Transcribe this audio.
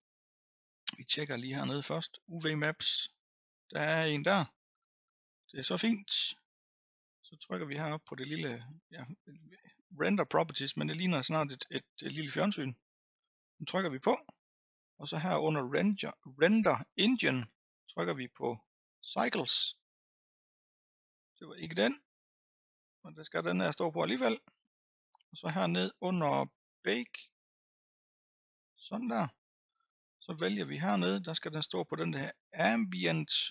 Vi tjekker lige hernede først. UV Maps. Der er en der. Det er så fint. Så trykker vi heroppe på det lille Render Properties, men det ligner snart et lille fjernsyn. Den trykker vi på. Og så her under Render Engine trykker vi på Cycles. Det var ikke den. Men det skal den her stå på alligevel. Og så herned under Bake. Sådan der. Så vælger vi hernede, der skal den stå på den der Ambient